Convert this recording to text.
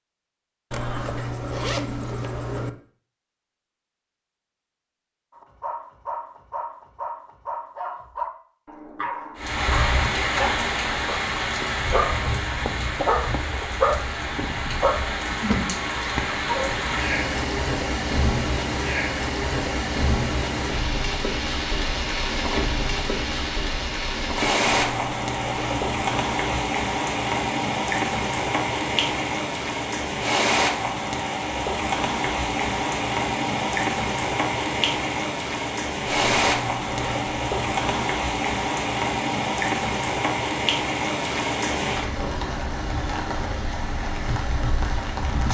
(no speech)